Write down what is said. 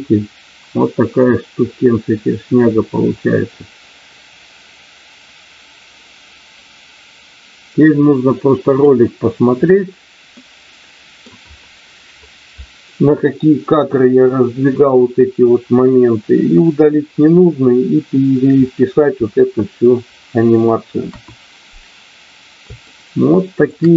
Вот такая штукенция снега получается. Теперь нужно просто ролик посмотреть, на какие кадры я раздвигал вот эти вот моменты, и удалить ненужные, и переписать вот эту всю анимацию. Вот такие